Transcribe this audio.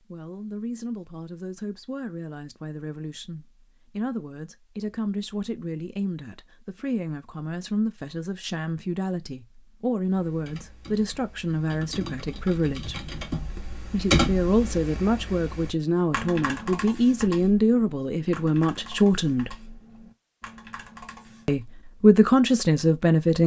Well, the reasonable part of those hopes were realized by the revolution. In other words, it accomplished what it really aimed at, the freeing of commerce from the fetters of sham feudality. Or, in other words, the destruction of aristocratic privilege. It is clear also that much work which is now a torment would be easily endurable if it were much shortened. With the consciousness of benefiting